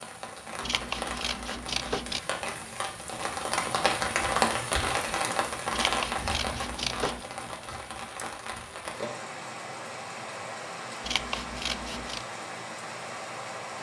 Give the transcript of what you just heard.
(no speech)